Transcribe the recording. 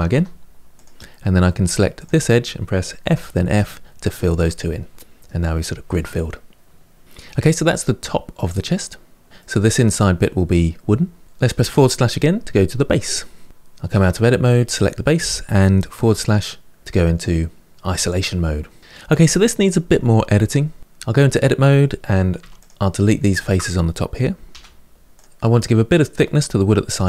again, and then I can select this edge and press F then F to fill those two in, and now we've sort of grid filled. Okay, so that's the top of the chest. So this inside bit will be wooden. Let's press / again to go to the base. I'll come out of edit mode, select the base, and / to go into isolation mode. Okay, so this needs a bit more editing. I'll go into edit mode and I'll delete these faces on the top here. I want to give a bit of thickness to the wood at the side